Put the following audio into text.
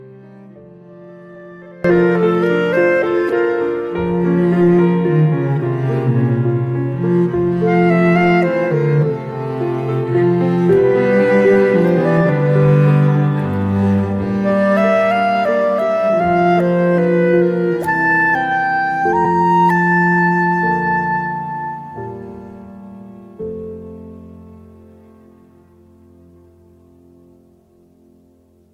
(no speech)